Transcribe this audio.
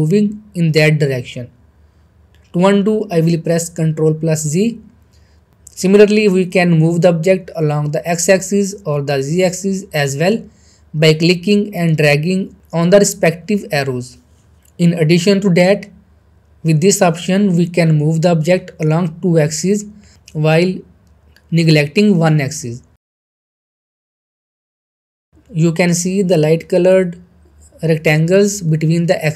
moving in that direction. To undo, I will press Ctrl+Z. Similarly, we can move the object along the x-axis or the z-axis as well by clicking and dragging on the respective arrows. In addition to that, with this option, we can move the object along 2 axes while neglecting 1 axis. You can see the light colored rectangles between the